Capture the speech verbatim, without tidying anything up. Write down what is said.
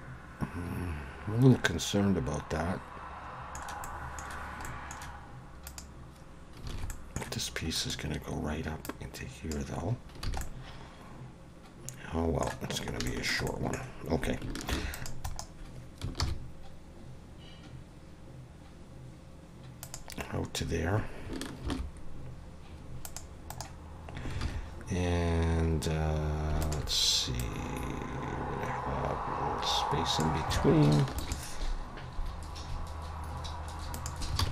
I'm a little concerned about that. This piece is going to go right up into here, though. Oh, well, it's going to be a short one. Okay. Out to there. And uh, let's see. We're going to have a little space in between.